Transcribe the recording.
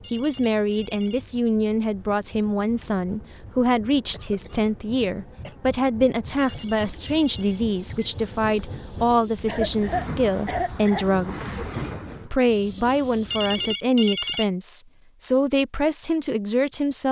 He was married, and this union had brought him one son, who had reached his 10th year, but had been attacked by a strange disease which defied all the physician's skill and drugs. "Pray buy one for us at any expense." So they pressed him to exert himself